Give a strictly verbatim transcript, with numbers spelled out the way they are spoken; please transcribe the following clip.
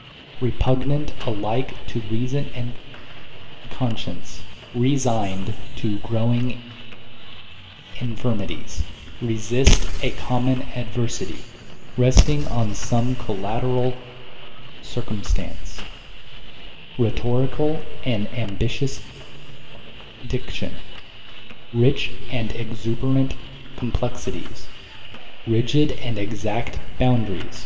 repugnant alike to reason and conscience, resigned to growing infirmities, resist a common adversity, resting on some collateral circumstance, rhetorical and ambitious diction, rich and exuberant complexities, rigid and exact boundaries,